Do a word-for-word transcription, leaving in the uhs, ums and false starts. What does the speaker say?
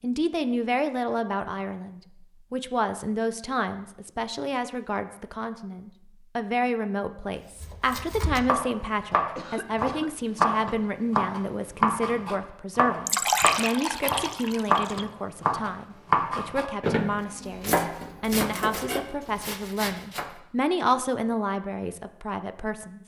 Indeed, they knew very little about Ireland, which was, in those times, especially as regards the continent, a very remote place. After the time of Saint Patrick, as everything seems to have been written down that was considered worth preserving, manuscripts accumulated in the course of time, which were kept in monasteries and in the houses of professors of learning, many also in the libraries of private persons.